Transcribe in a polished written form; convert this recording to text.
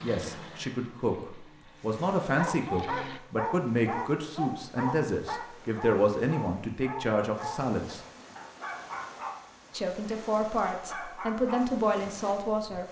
Yes, she could cook. Was not a fancy cook, but could make good soups and desserts if there was anyone to take charge of the salads. Choke into 4 parts and put them to boil in salt water